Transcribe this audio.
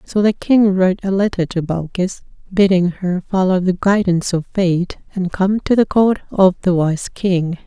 So the king wrote a letter to Balkis, bidding her follow the guidance of fate and come to the court of the wise king